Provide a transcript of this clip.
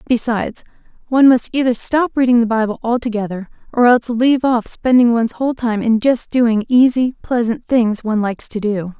Besides, one must either stop reading the Bible altogether, or else leave off spending one's whole time in just doing easy, pleasant things one likes to do.